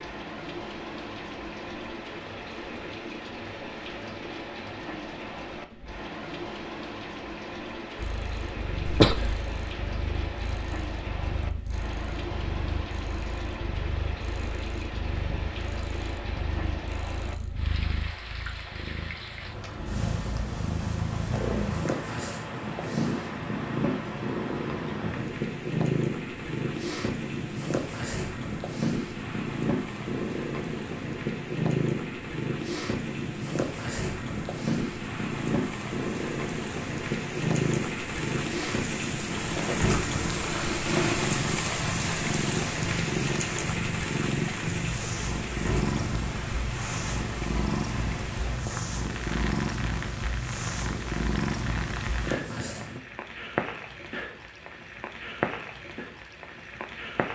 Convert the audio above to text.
(no speech)